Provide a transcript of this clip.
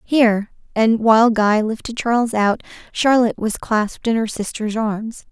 Here, and while Guy lifted Charles out, Charlotte was clasped in her sister's arms.